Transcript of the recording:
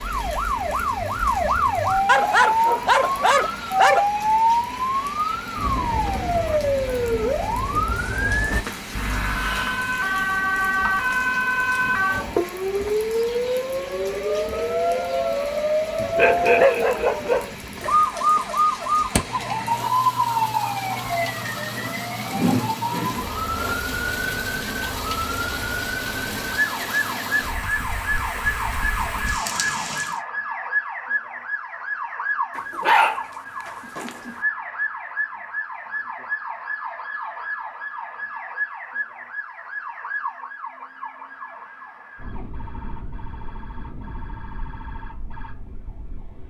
(no speech)